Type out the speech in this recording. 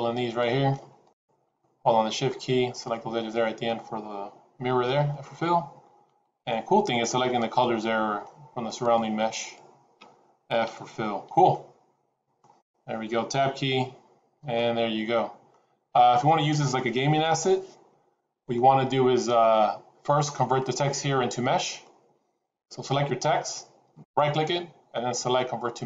in these right here. Hold on the shift key, select those edges there at the end for the mirror there for fill. And cool thing is selecting the colors there from the surrounding mesh. F for fill. Cool. There we go. Tab key, and there you go. If you want to use this like a gaming asset, what you want to do is first convert the text here into mesh. So select your text, right click it, and then select convert to